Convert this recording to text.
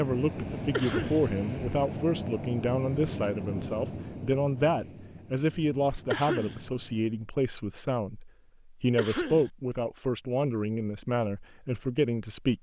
Never looked at the figure before him without first looking down on this side of himself, then on that, as if he had lost the habit of associating place with sound. He never spoke without first wandering in this manner and forgetting to speak.